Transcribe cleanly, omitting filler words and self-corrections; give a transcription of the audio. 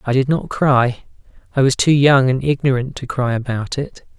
I did not cry. I was too young and ignorant to cry about it.